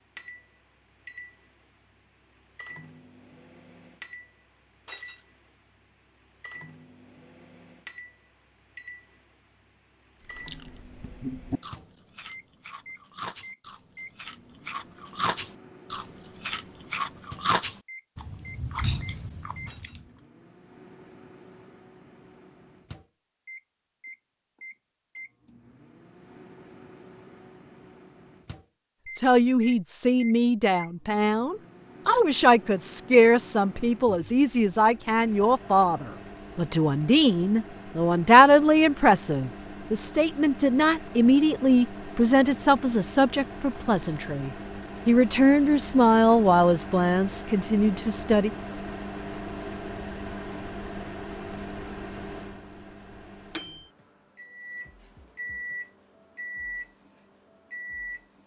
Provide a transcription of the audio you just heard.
Tell you he'd seen me downtown? I wish I could scare some people as easy as I can your father. But to Undine, though undoubtedly impressive, the statement did not immediately present itself as a subject for pleasantry. He returned her smile while his glance continued to study.